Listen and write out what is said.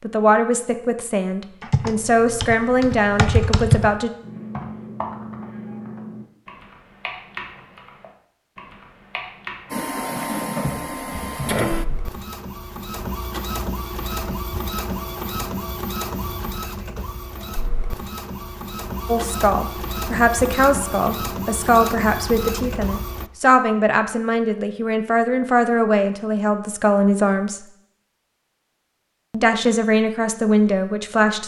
but the water was thick with sand, and so, scrambling down, Jacob was about to... skull, perhaps a cow's skull, a skull perhaps with the teeth in it. Sobbing but absent-mindedly, he ran farther and farther away until he held the skull in his arms. Dashes of rain across the window, which flashed